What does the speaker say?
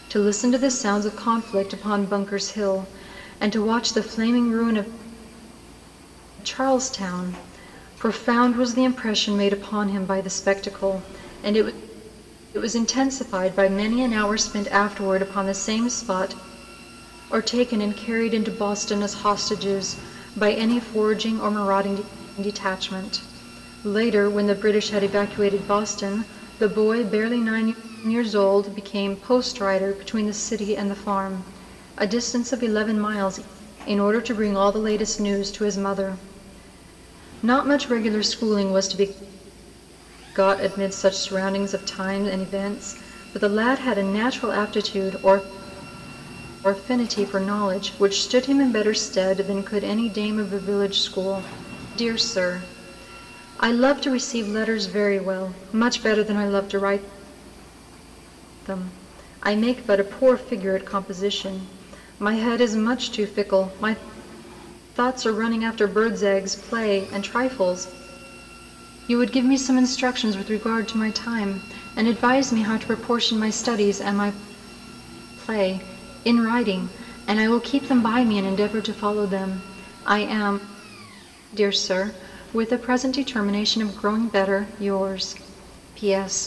to listen to the sounds of conflict upon Bunker's Hill, and to watch the flaming ruin of Charlestown. Profound was the impression made upon him by the spectacle, and it was intensified by many an hour spent afterward upon the same spot, or taken and carried into Boston as hostages by any foraging or marauding detachment. Later, when the British had evacuated Boston, the boy, barely 9 years old, became post rider between the city and the farm, a distance of 11 miles, in order to bring all the latest news to his mother. Not much regular schooling was to be got amid such surroundings of time and events, but the lad had a natural aptitude or affinity for knowledge, which stood him in better stead than could any dame of a village school. Dear Sir, I love to receive letters very well, much better than I love to write them. I make but a poor figure at composition. My head is much too fickle. My thoughts are running after birds' eggs, play, and trifles. You would give me some instructions with regard to my time, and advise me how to proportion my studies and my play in writing, and I will keep them by me and endeavor to follow them. I am, dear Sir, with the present determination of growing better, yours. P.S.